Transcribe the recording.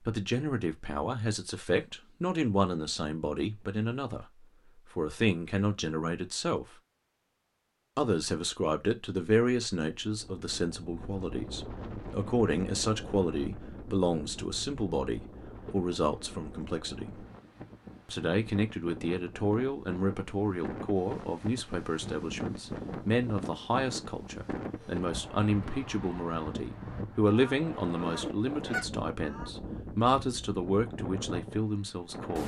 But the generative power has its effect not in one and the same body, but in another, for a thing cannot generate itself. Others have ascribed it to the various natures of the sensible qualities, according as such quality belongs to a simple body or results from complexity. Today, connected with the editorial and repertorial core of newspaper establishments, men of the highest culture and most unimpeachable morality, who are living on the most limited stipends, martyrs to the work to which they feel themselves called.